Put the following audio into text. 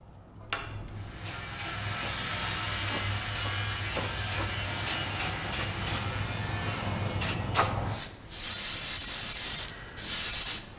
(no speech)